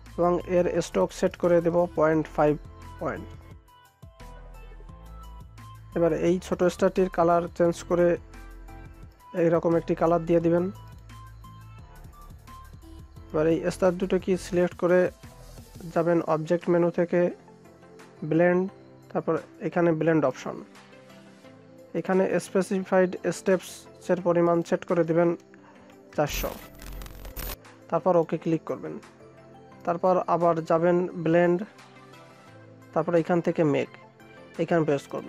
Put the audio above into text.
এবং এর stroke set করে দেব 0.5 পয়েন্ট। এবার এই ছোট স্টারটির কালার চেঞ্জ করে এইরকম একটি কালার দিয়ে দিবেন। এবার এই স্টার দুটো কি সিলেক্ট করে যাবেন অবজেক্ট মেনু থেকে ব্লেন্ড, তারপর এখানে ব্লেন্ড অপশন, এখানে স্পেসিফাইড স্টেপসের পরিমাণ সেট করে দিবেন 400, তারপর ওকে ক্লিক করবেন। তারপর আবার যাবেন ব্লেন্ড, তারপর এখান থেকে মেক, এখানে প্রেস করবেন।